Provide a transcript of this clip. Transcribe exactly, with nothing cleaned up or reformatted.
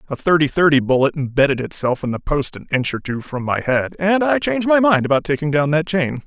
A thirty thirty bullet embedded itself in the post an inch or two from my head, and I changed my mind about taking down that chain.